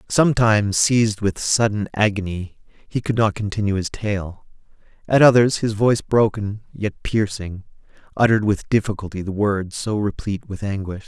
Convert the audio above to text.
Sometimes, seized with sudden agony, he could not continue his tale. At others, his voice broken, yet piercing, uttered with difficulty the words so replete with anguish.